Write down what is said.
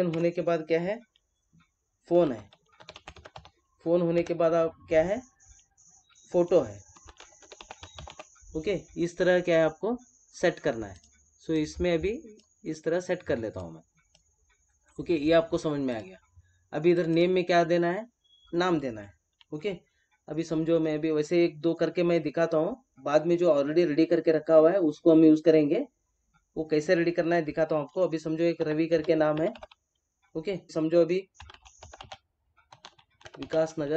होने के बाद क्या है, फ़ोन है। फ़ोन होने के बाद आप क्या है, फ़ोटो है। ओके, इस तरह क्या है आपको सेट करना है। सो इसमें अभी इस तरह सेट कर लेता हूँ मैं। ओके, ये आपको समझ में आ गया। अभी इधर नेम में क्या देना है, नाम देना है। ओके, अभी समझो मैं अभी वैसे 1-2 करके मैं दिखाता हूँ, बाद में जो ऑलरेडी रेडी करके रखा हुआ है उसको हम यूज़ करेंगे। वो कैसे रेडी करना है दिखाता हूँ आपको। अभी समझो एक रवि करके नाम है। ओके, समझो अभी विकास नगर